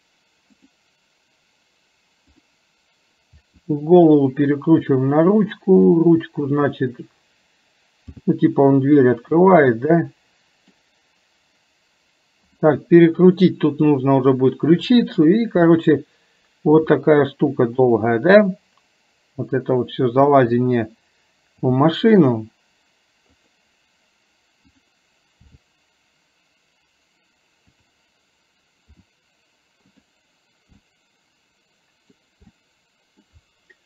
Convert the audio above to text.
Голову перекручиваем на ручку. Ручку, значит, ну типа он дверь открывает, да? Так, перекрутить тут нужно уже будет ключицу. И, короче, вот такая штука долгая, да? Вот это вот все залазение в машину.